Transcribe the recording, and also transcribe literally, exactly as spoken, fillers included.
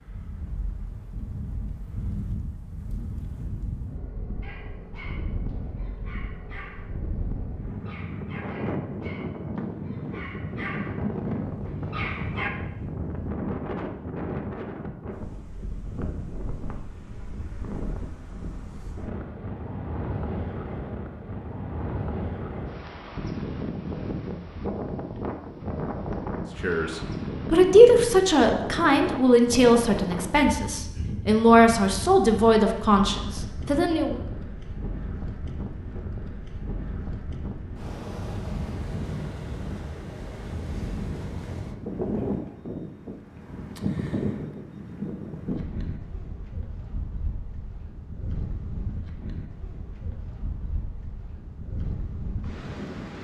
But a deed of such a kind will entail certain expenses, and lawyers are so devoid of conscience that a new...